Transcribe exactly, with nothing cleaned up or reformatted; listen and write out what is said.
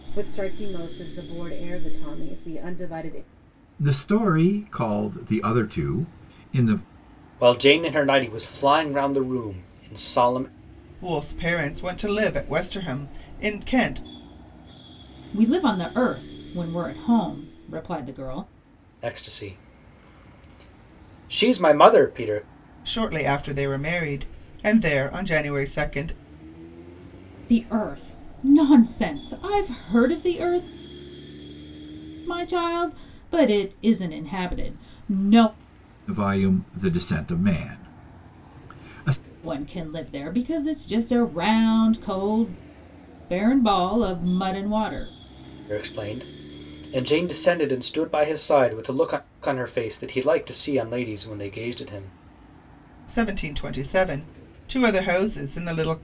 What strikes you most is the bored air of the Tommies, the undivided... The story, called The Other Two, in the... While Jane and her nightie was flying round the room in solemn... Wolf's parents went to live at Westerham, in Kent. We live on the earth when we're at home, replied the girl. Ecstasy. She's my mother, Peter. Shortly after they were married, and there, on January second... The earth. Nonsense. I've heard of the earth, my child, but it isn't inhabited. No. The volume, The Descent of Man. A one can live there because it's just a round, cold, barren ball of mud and water. Peter explained, and Jane descended and stood by his side with a look on, on her face that he liked to see on ladies when they gazed at him. seventeen twenty-seven. Two other houses in the little